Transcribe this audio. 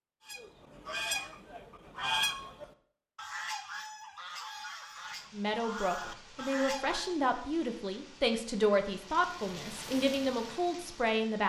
Meadowbrook. They were freshened up beautifully, thanks to Dorothy's thoughtfulness in giving them a cold spray in the bath.